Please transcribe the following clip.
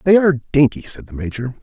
"They are dinky," said the Major.